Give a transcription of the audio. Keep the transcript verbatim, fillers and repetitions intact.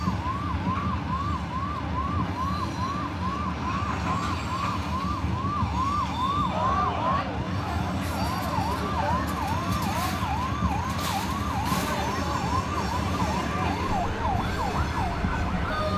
(no speech)